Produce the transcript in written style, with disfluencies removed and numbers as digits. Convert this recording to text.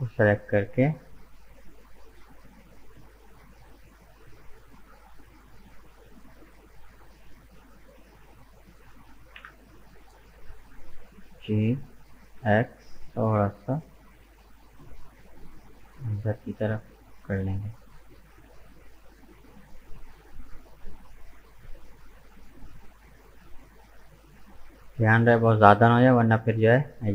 Select करके X थोड़ा सा इधर की तरफ कर लेंगे। ध्यान रहे बहुत ज़्यादा ना हो जाए वरना फिर जो है